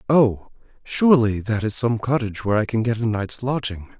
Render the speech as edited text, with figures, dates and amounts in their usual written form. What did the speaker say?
Oh, surely that is some cottage where I can get a night's lodging.